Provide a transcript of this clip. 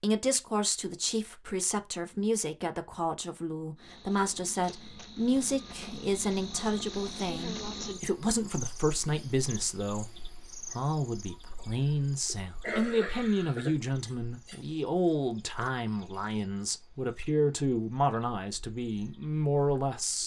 In a discourse to the chief preceptor of music at the court of Lu, the master said, "Music is an intelligible thing." If it wasn't for the first-night business, though, all would be plain sailing. In the opinion of you gentlemen, the old-time lions would appear to modernize to be more or less